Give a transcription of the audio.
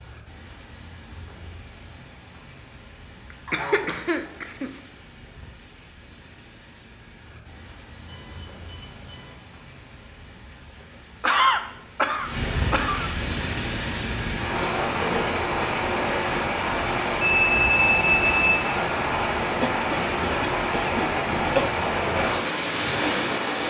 (no speech)